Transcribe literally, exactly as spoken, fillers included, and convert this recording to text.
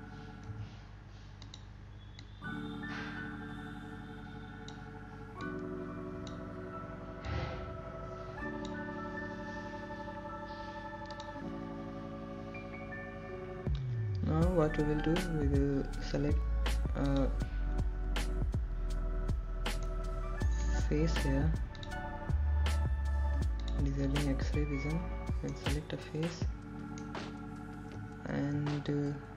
Now what we will do, we will select uh, face here, disabling X-ray vision. We'll select a face and uh,